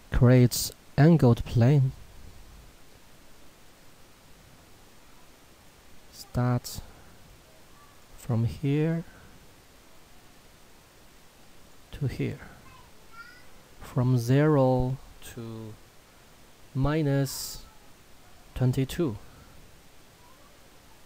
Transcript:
creates angled plane. Start from here to here, from 0 to -22.